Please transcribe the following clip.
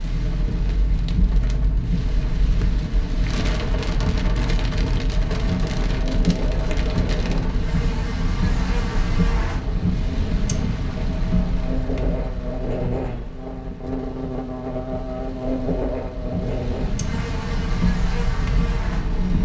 (no speech)